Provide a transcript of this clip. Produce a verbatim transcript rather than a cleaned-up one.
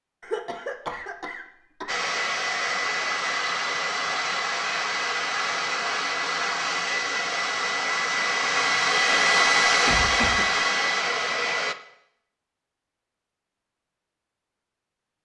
(no speech)